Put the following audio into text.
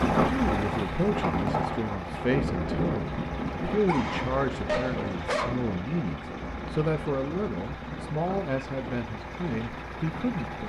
As he approached Mrs. Phillip's face and tone, purely charged apparently with similar meanings, so that for a little, small as had been his claim, he couldn't